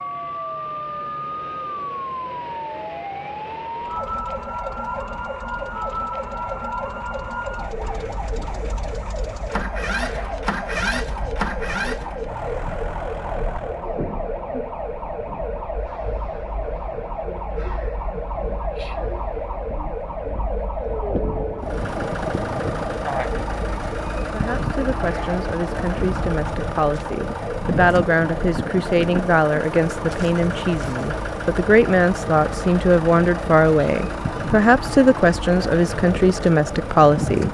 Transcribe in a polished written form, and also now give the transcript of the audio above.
Questions of his country's domestic policy, the battleground of his crusading valor against the Paynim Cheesemen, but the great man's thoughts seem to have wandered far away, perhaps to the questions of his country's domestic policy,